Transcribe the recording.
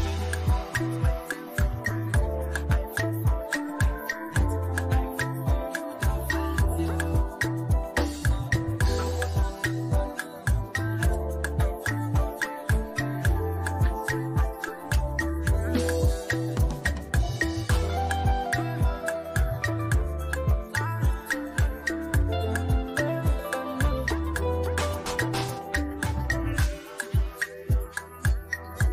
(no speech)